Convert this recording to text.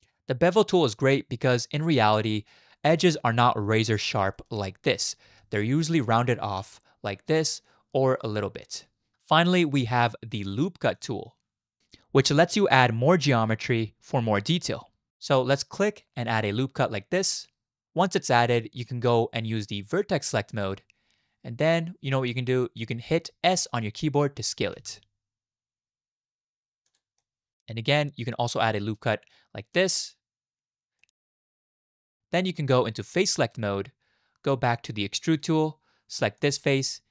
The bevel tool is great because in reality, edges are not razor sharp like this. They're usually rounded off like this or a little bit. Finally, we have the loop cut tool, which lets you add more geometry for more detail. So let's click and add a loop cut like this. Once it's added, you can go and use the vertex select mode. And then, you know what you can do? You can hit S on your keyboard to scale it. And again, you can also add a loop cut like this. Then you can go into face select mode, go back to the extrude tool, select this face,